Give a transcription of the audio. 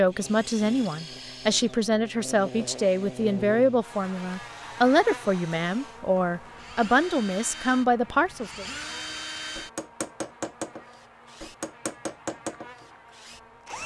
joke as much as anyone, as she presented herself each day with the invariable formula, "A letter for you, ma'am," or "A bundle, miss, come by the parcels."